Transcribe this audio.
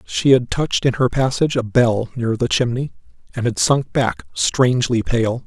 She had touched in her passage a bell near the chimney, and had sunk back, strangely pale.